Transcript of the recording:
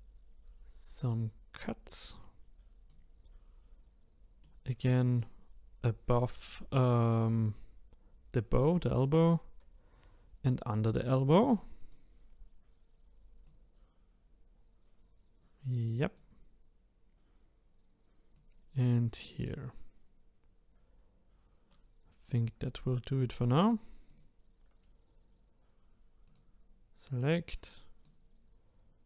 some cuts. Again, above the bow, the elbow, and under the elbow. Yep. And here. I think that will do it for now. Select.